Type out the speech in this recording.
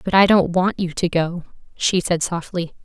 "But I don't want you to go," she said softly.